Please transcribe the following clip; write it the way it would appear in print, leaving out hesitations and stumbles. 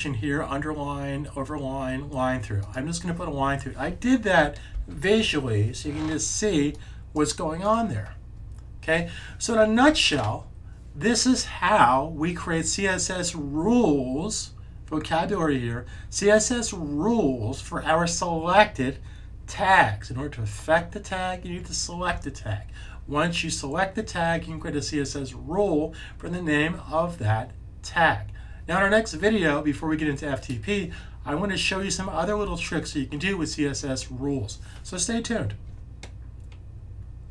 here, underline, overline, line through. I'm just going to put a line through. I did that visually so you can just see what's going on there. Okay, so in a nutshell, this is how we create CSS rules, vocabulary here, CSS rules for our selected tags. In order to affect the tag, you need to select the tag. Once you select the tag, you can create a CSS rule for the name of that tag. Now in our next video, before we get into FTP, I want to show you some other little tricks that you can do with CSS rules. So stay tuned.